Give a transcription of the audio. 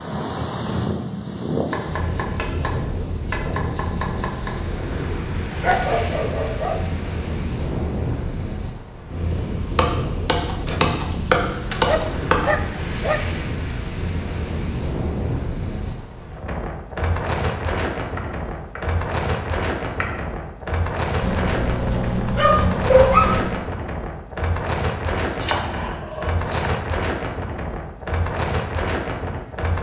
(no speech)